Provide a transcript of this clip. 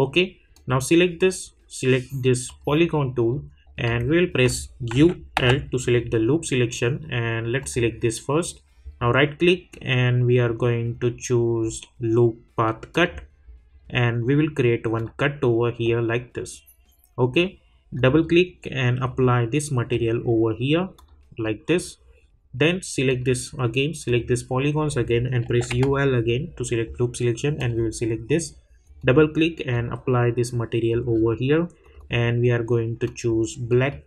Okay, now select this polygon tool and we will press UL to select the loop selection, and let's select this first. Now right click and we are going to choose loop path cut, and we will create one cut over here like this. Okay, double click and apply this material over here like this. Then select this again, select this polygons again and press UL again to select loop selection, and we will select this. Double click and apply this material over here, and we are going to choose black